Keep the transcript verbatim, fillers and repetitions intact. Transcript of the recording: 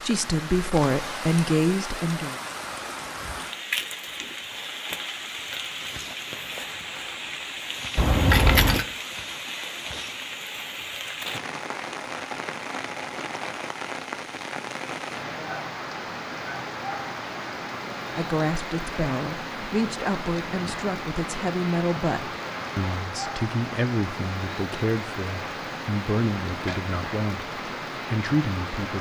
She stood before it and gazed and gazed. I grasped its barrel, reached upward, and struck with its heavy metal butt. Ones taking everything that they cared for and burning what they did not want, and treating the people